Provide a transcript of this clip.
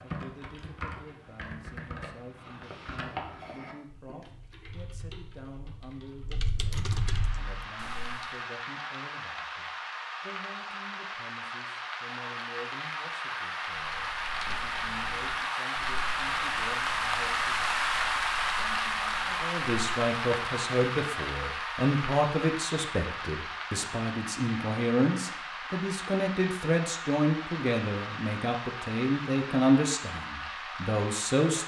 Okay, the difficulty of balancing himself in the little prop, he had set it down under the floor, and had Mandarin forgotten all about it. They went in the premises from a modern hospital care, Mrs. Greenberg translating the door and heard it. All this Rycroft has heard before, and part of it suspected, despite its incoherence. The disconnected threads joined together make up a tale they can understand, though so